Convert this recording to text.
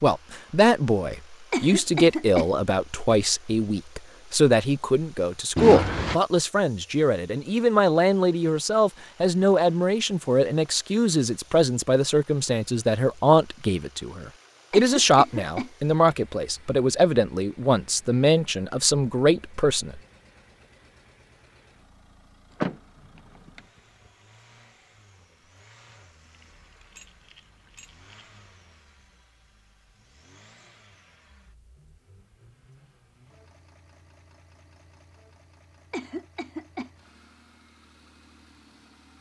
Well, that boy used to get ill about twice a week so that he couldn't go to school. Thoughtless friends jeer at it, and even my landlady herself has no admiration for it and excuses its presence by the circumstances that her aunt gave it to her. It is a shop now in the marketplace, but it was evidently once the mansion of some great personage.